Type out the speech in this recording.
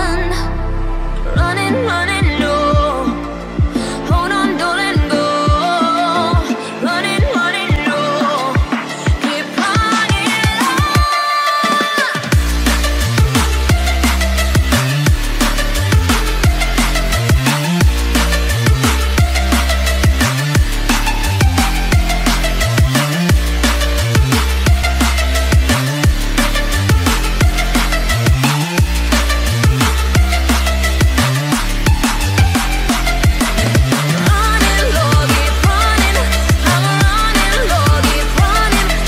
Running, running, no. Hold on, don't let go. Running, running, no. Keep running on.